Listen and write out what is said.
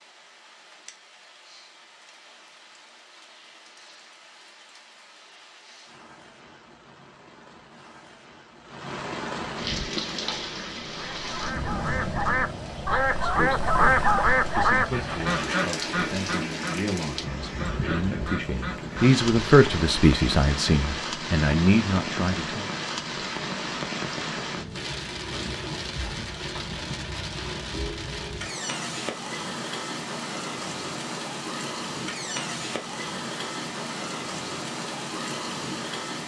These were the first of the species I had seen, and I need not try to tell.